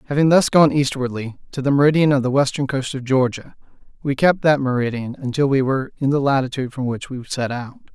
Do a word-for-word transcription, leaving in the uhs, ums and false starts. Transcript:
Having thus gone eastwardly to the meridian of the western coast of Georgia, we kept that meridian until we were in the latitude from which we set out.